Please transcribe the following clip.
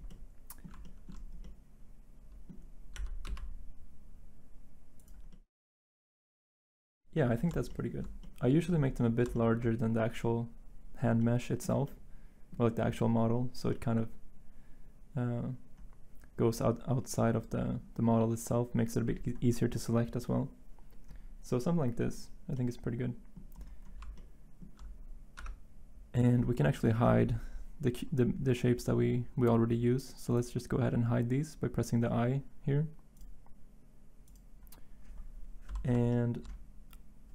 Yeah, I think that's pretty good. I usually make them a bit larger than the actual hand mesh itself, or like the actual model, so it kind of goes outside of the model itself, makes it a bit easier to select as well. So something like this, I think is pretty good. And we can actually hide the shapes that we already use. So let's just go ahead and hide these by pressing the I here. And